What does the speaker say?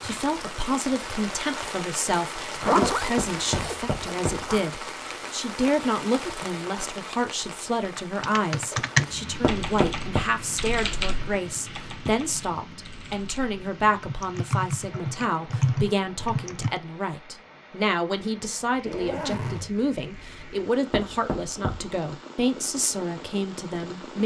She felt a positive contempt for herself that his presence should affect her as it did. She dared not look at him lest her heart should flutter to her eyes. She turned white and half stared toward Grace, then stopped, and turning her back upon the Phi Sigma Tau, began talking to Edna Wright. Now, when he decidedly objected to moving, it would have been heartless not to go. Faint susurra came to them,